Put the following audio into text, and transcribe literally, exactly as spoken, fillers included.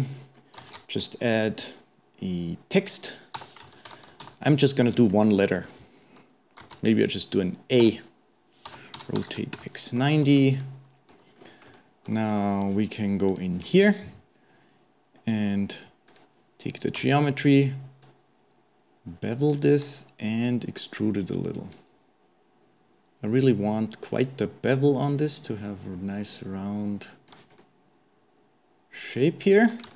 just add a text. I'm just going to do one letter. Maybe I'll just do an A. Rotate X ninety. Now we can go in here and take the geometry, bevel this and extrude it a little. I really want quite the bevel on this to have a nice round shape here.